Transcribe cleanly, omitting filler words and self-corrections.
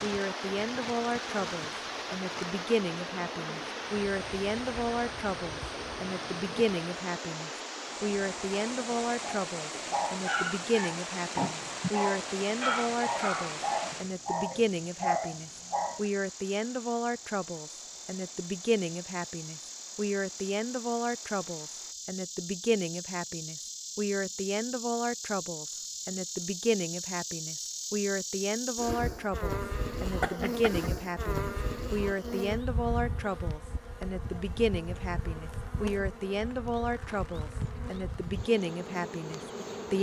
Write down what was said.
We are at the end of all our troubles, and at the beginning of happiness. We are at the end of all our troubles, and at the beginning of happiness. We are at the end of all our troubles, and at the beginning of happiness. We are at the end of all our troubles, and at the beginning of happiness. We are at the end of all our troubles, and at the beginning of happiness. We are at the end of all our troubles, and at the beginning of happiness. We are at the end of all our troubles, and at the beginning of happiness. We are at the end of all our troubles, and at the beginning of happiness. We are at the end of all our troubles, and at the beginning of happiness. We are at the end of all our troubles, and at the beginning of happiness.